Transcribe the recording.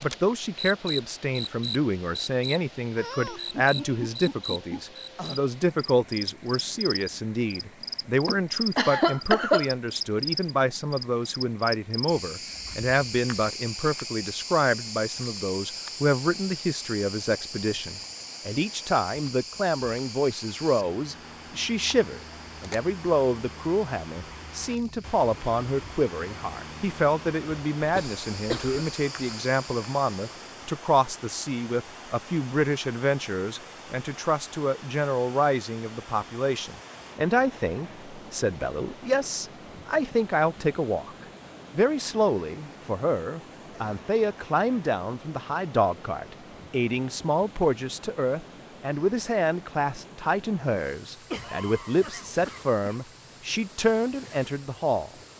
But though she carefully abstained from doing or saying anything that could add to his difficulties, those difficulties were serious indeed. They were in truth but imperfectly understood even by some of those who invited him over, and have been but imperfectly described by some of those who have written the history of his expedition. And each time the clamoring voices rose, she shivered, and every blow of the cruel hammer seemed to fall upon her quivering heart. He felt that it would be madness in him to imitate the example of Monmouth, to cross the sea with a few British adventurers, and to trust to a general rising of the population. "And I think," said Bellew, "yes, I think I'll take a walk." Very slowly, for her, Anthea climbed down from the high dog-cart, aiding Small Porges to earth, and with his hand clasped tight in hers, and with lips set firm, she turned and entered the hall.